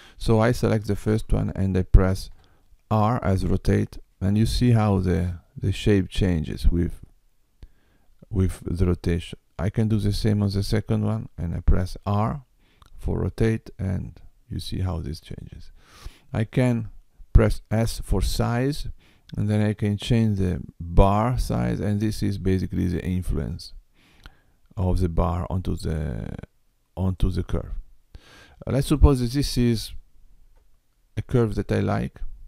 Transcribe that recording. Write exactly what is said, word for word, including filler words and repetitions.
So I select the first one and I press R as rotate, and you see how the the shape changes with with the rotation. I can do the same on the second one, and I press R for rotate, and you see how this changes. I can press S for size, and then I can change the bar size, and this is basically the influence of the bar onto the onto the curve. Uh, let's suppose that this is a curve that I like.